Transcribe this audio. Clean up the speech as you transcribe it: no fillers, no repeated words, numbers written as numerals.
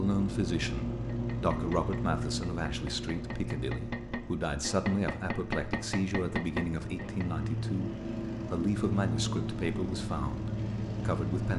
known physician, Dr. Robert Matheson of Ashley Street, Piccadilly, who died suddenly of apoplectic seizure at the beginning of 1892, a leaf of manuscript paper was found, covered with pen